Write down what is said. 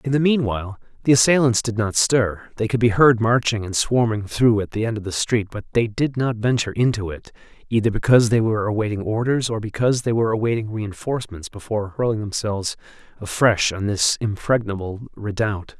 In the meanwhile, the assailants did not stir. They could be heard marching and swarming through at the end of the street, but they did not venture into it, either because they were awaiting orders or because they were awaiting reinforcements before hurling themselves afresh on this impregnable redoubt.